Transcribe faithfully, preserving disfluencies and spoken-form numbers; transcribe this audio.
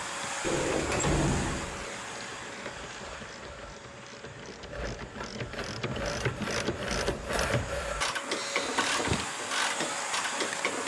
(no speech)